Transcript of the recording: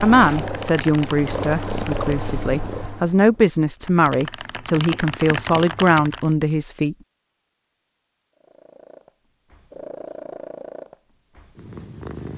"A man," said young Brewster conclusively, "has no business to marry till he can feel solid ground under his feet."